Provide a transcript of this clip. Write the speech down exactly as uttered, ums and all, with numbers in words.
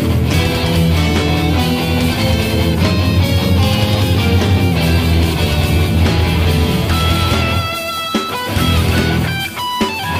(no speech)